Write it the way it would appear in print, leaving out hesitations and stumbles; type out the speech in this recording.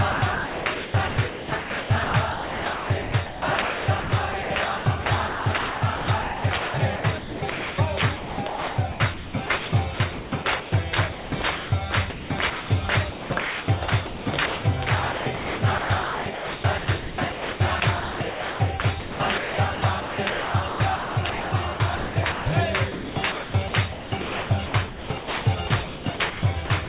(no speech)